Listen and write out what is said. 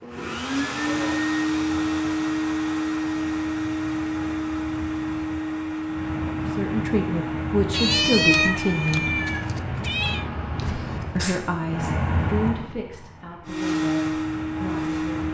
Certain treatment, which should still be continued. Her eyes gleamed fixed out the window.